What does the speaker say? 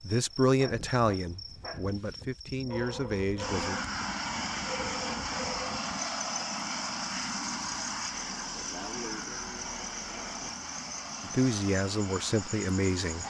This brilliant Italian, when but 15 years of age, enthusiasm were simply amazing.